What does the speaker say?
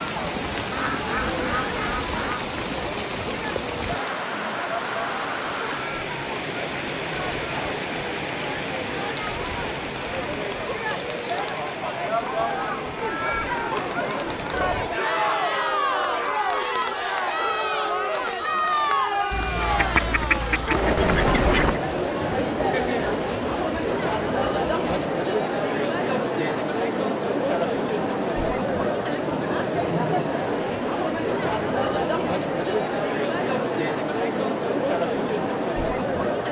(no speech)